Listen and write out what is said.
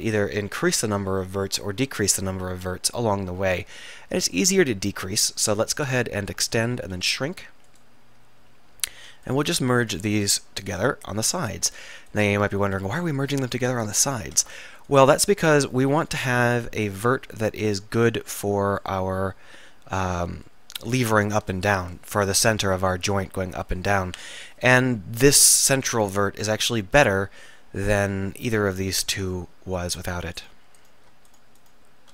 either increase the number of verts or decrease the number of verts along the way. And it's easier to decrease, so let's go ahead and extend and then shrink. And we'll just merge these together on the sides. Now you might be wondering, why are we merging them together on the sides? Well, that's because we want to have a vert that is good for our levering up and down, for the center of our joint going up and down. And this central vert is actually better than either of these two was without it.